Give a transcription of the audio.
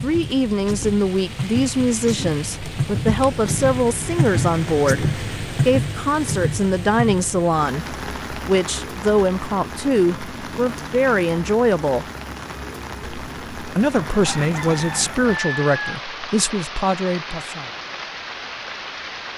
3 evenings in the week, these musicians, with the help of several singers on board, gave concerts in the dining salon, which, though impromptu, were very enjoyable. Another personage was its spiritual director. This was Padre Passan.